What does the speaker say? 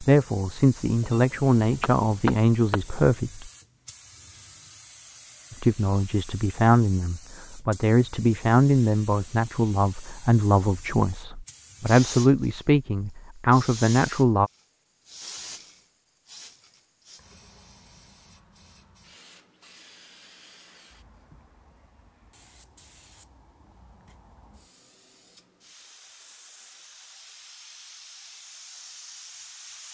Therefore, since the intellectual nature of the angels is perfect, objective knowledge is to be found in them, but there is to be found in them both natural love and love of choice. But absolutely speaking, out of the natural love